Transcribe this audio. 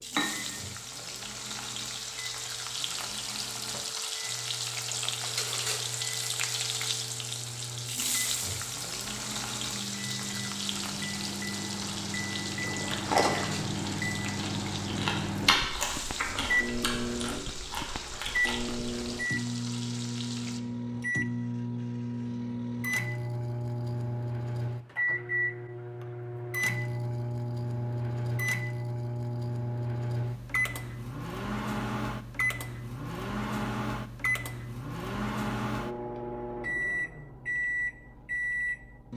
(no speech)